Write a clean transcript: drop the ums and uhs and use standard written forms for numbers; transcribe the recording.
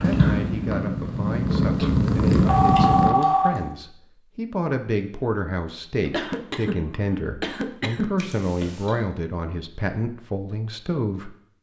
That night he got up a fine supper, and invited some old friends. He bought a big porterhouse steak, thick and tender, and personally broiled it on his patent folding stove.